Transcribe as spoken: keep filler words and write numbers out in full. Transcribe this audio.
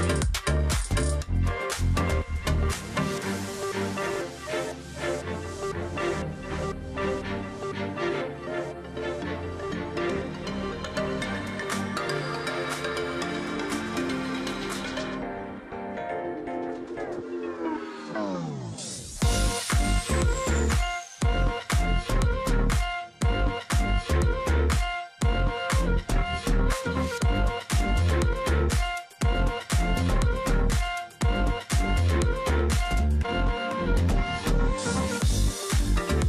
(no speech)